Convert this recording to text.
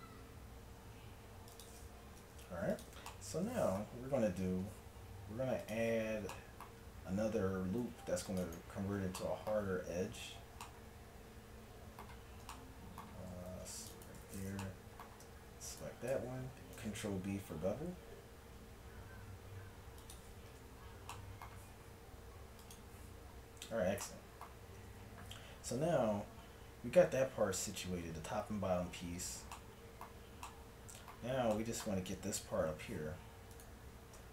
Alright, so now what we're going to do, we're going to add another loop that's going to convert into a harder edge. So right here, select that one, Control B for bevel. Alright, excellent. So now we got that part situated, the top and bottom piece. Now we just want to get this part up here.